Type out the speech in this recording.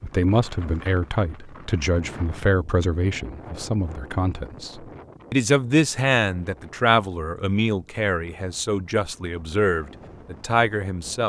but they must have been airtight, to judge from the fair preservation of some of their contents. It is of this hand that the traveler Emile Carey has so justly observed that Tiger himself